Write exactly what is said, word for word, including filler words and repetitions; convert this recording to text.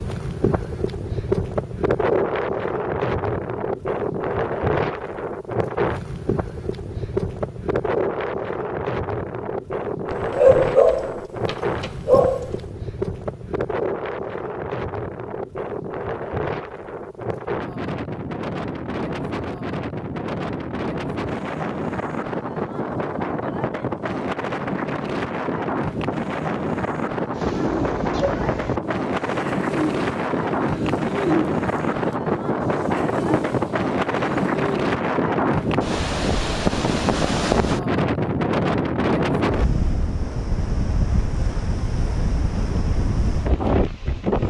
(no speech)